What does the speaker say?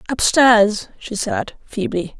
"Upstairs," she said, feebly.